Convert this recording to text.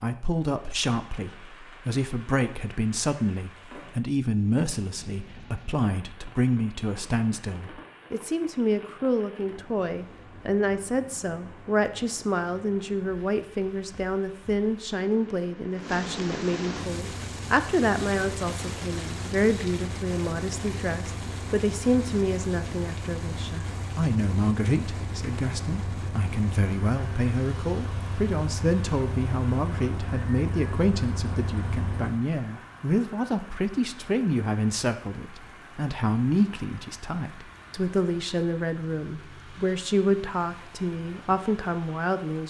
I pulled up sharply, as if a brake had been suddenly, and even mercilessly, applied to bring me to a standstill. It seemed to me a cruel-looking toy, and I said so, whereat she smiled and drew her white fingers down the thin, shining blade in a fashion that made me cold. After that my aunts also came in, very beautifully and modestly dressed, but they seemed to me as nothing after Alicia. I know Marguerite, said Gaston. I can very well pay her a call. Prudence then told me how Marguerite had made the acquaintance of the Duke at Bagnères. With what a pretty string you have encircled it, and how neatly it is tied. With Alicia in the Red Room, where she would talk to me, often wildly,